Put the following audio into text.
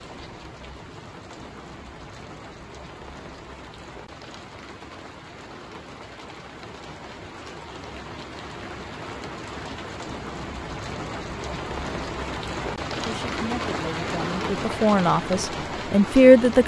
With the Foreign Office and feared that the